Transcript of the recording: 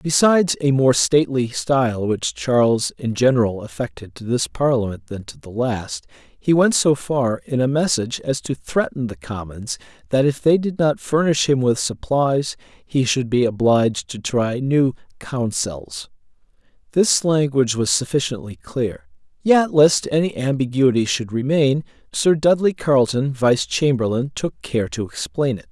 Besides a more stately style which Charles in general affected to this Parliament than to the last, he went so far in a message as to threaten the Commons that if they did not furnish him with supplies, he should be obliged to try new counsels. This language was sufficiently clear. Yet, lest any ambiguity should remain, Sir Dudley Carleton, Vice-Chamberlain, took care to explain it.